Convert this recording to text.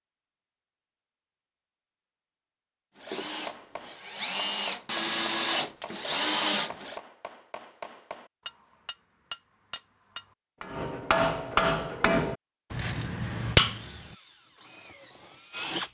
(no speech)